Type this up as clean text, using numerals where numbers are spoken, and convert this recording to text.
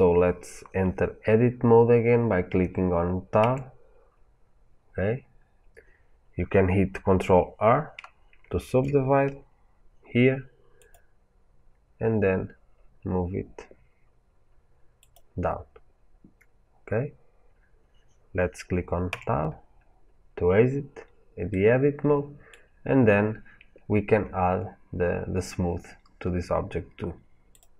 So let's enter edit mode again by clicking on tab. Okay, you can hit Ctrl R to subdivide here and then move it down. Okay, let's click on tab to exit the edit mode, and then we can add the smooth to this object too.